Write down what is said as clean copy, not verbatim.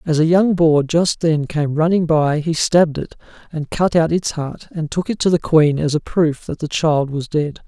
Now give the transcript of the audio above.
As a young boar just then came running by, he stabbed it, and cut out its heart, and took it to the queen as a proof that the child was dead.